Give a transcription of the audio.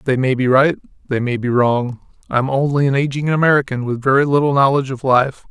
They may be right, they may be wrong. I'm only an aging American with very little knowledge of life.